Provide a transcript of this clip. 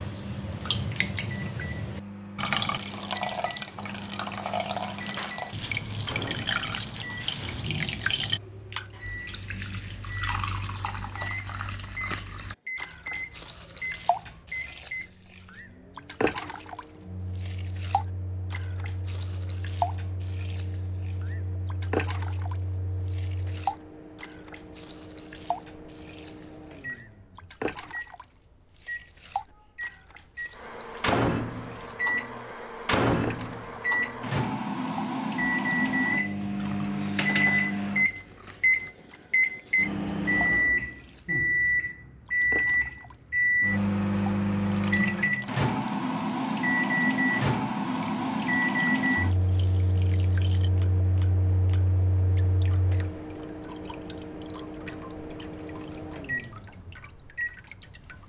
(no speech)